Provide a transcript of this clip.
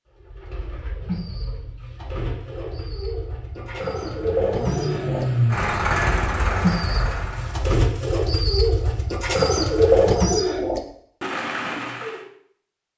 (no speech)